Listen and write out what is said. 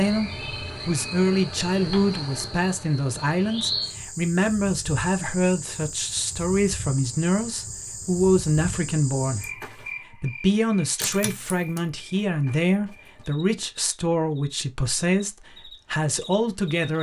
whose early childhood was passed in those islands, remembers to have heard such stories from his nurse, who was an African-born. But beyond a stray fragment here and there, the rich store which she possessed has altogether